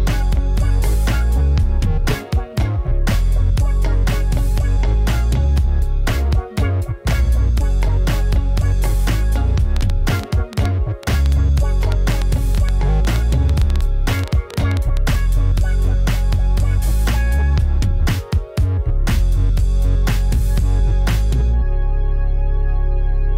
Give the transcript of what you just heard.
(no speech)